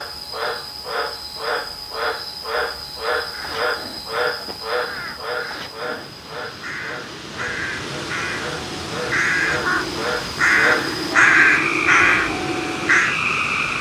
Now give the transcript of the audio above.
(no speech)